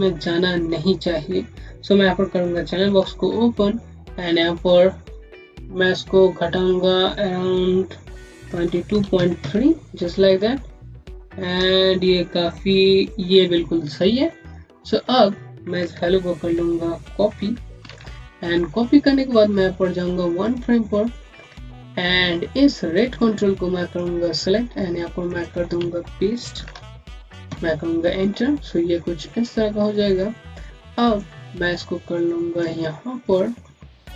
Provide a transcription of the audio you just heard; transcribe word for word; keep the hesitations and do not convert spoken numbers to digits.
में जाना नहीं चाहिए। सो मैं यहाँ पर करूँगा चैनल बॉक्स को ओपन एंड यहाँ पर मैं इसको घटाऊंगा around twenty two point three just like that and ये काफ़ी ये बिल्कुल सही है। सो so, अब मैं इस वैल्यू को कर लूँगा कॉपी एंड कॉपी करने के बाद मैं यहाँ पर जाऊँगा वन फ्रेम पर एंड इस रेट कंट्रोल को मैं करूँगा सेलेक्ट एंड यहाँ पर मैं कर दूँगा पेस्ट, मैं करूँगा एंटर। सो so, ये कुछ इस तरह का हो जाएगा। अब मैं इसको कर लूँगा यहाँ पर